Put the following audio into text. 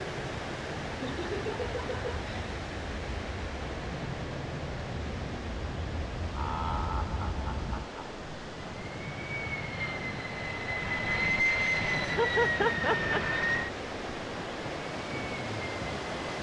(no speech)